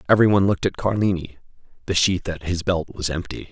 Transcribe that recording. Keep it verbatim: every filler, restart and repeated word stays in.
Everyone looked at Carlini. The sheath at his belt was empty.